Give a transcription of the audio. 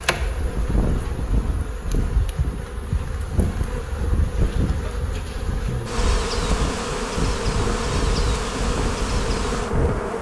(no speech)